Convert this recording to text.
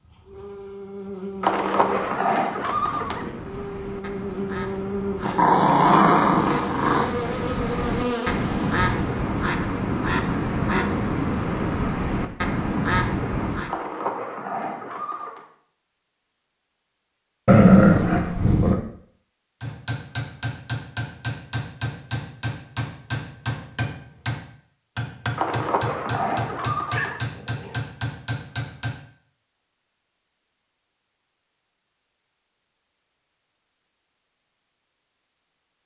(no speech)